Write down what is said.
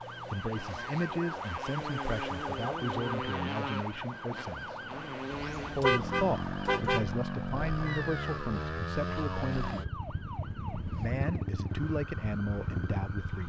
embraces images and sense impressions without resorting to imagination or sense. Or it is thought, which has thus defined the universal from its conceptual point of view. Man is a two-legged animal endowed with reason.